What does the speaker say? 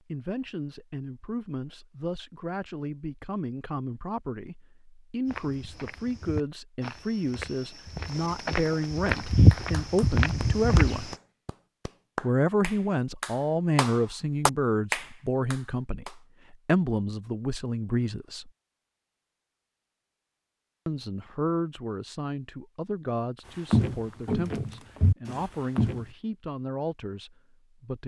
Inventions and improvements, thus gradually becoming common property, increase the free goods and free uses not bearing rent and open to everyone. Wherever he went, all manner of singing birds bore him company, emblems of the whistling breezes. And herds were assigned to other gods to support their temples, and offerings were heaped on their altars, but to